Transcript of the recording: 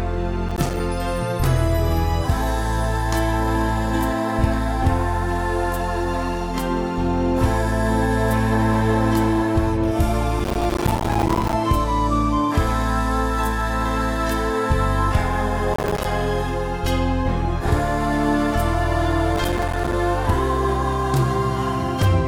(no speech)